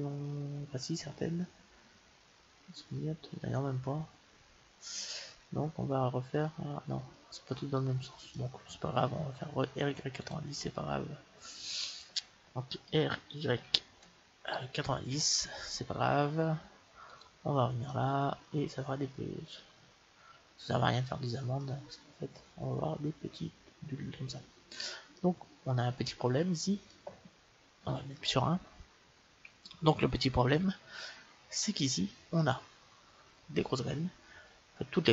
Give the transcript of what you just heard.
Bah si, certaines. Il d'ailleurs même pas. Donc on va refaire. Ah, non, c'est pas tout dans le même sens. Donc c'est pas grave, on va faire RY90, c'est pas grave. Donc RY90, c'est pas grave. On va revenir là et ça fera des plus. Ça va rien faire des amendes. Parce qu'en fait, on va avoir des petites bulles comme ça. Donc on a un petit problème ici. On va mettre sur 1. Donc le petit problème, c'est qu'ici on a des grosses graines. Toutes les